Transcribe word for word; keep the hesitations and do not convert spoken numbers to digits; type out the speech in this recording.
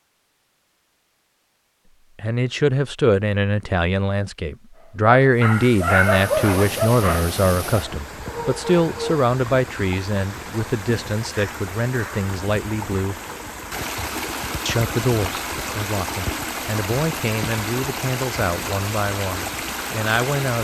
And it should have stood in an Italian landscape, drier indeed than that to which northerners are accustomed, but still surrounded by trees and with a distance that could render things lightly blue. Shut the doors and locked them, and a boy came and drew the candles out one by one, and I went out